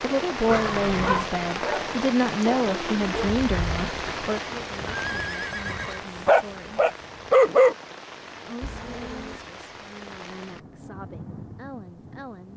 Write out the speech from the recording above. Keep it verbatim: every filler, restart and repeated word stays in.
The little boy lay in his bed. He did not know if he had dreamed or not, or if he had been listening to the story. Sobbing, "Ellen, Ellen."